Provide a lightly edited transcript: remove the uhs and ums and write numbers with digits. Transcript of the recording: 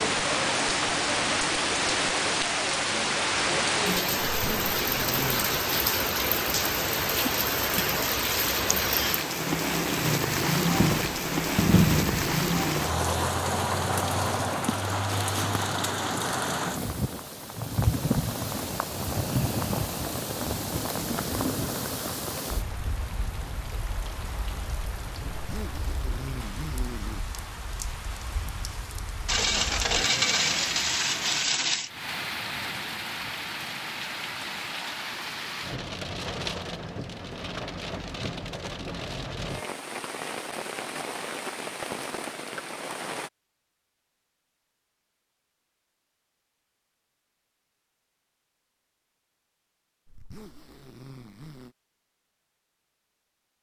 (no speech)